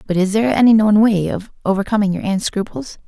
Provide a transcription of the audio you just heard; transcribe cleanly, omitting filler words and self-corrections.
But is there any known way of overcoming your aunt's scruples?